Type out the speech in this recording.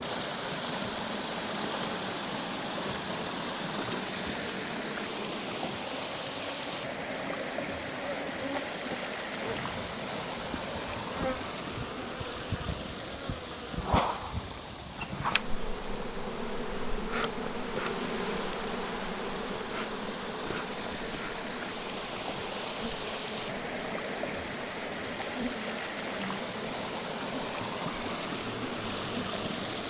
(no speech)